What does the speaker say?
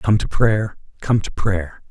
Come to prayer, come to prayer.